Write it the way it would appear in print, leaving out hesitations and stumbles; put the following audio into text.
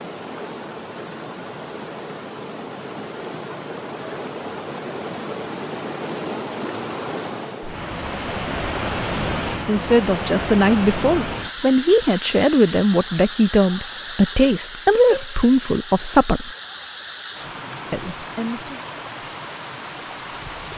Instead of just the night before, when he had shared with them what Becky termed a taste, a mere spoonful of supper. And Mr.